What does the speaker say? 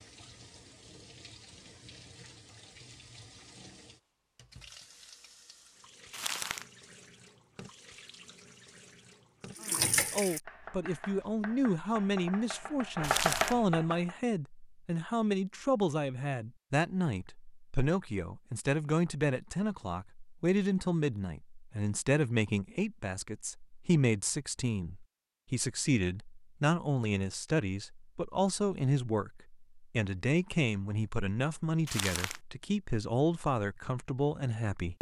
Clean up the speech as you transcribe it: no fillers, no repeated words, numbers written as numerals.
Oh, but if you all knew how many misfortunes have fallen on my head, and how many troubles I have had. That night, Pinocchio, instead of going to bed at 10 o'clock, waited until midnight, and instead of making 8 baskets, he made 16. He succeeded, not only in his studies, but also in his work, and a day came when he put enough money together to keep his old father comfortable and happy.